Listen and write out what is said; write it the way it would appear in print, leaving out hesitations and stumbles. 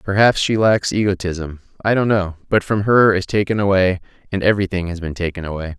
Perhaps she lacks egotism. I don't know, but from her is taken away, and everything has been taken away.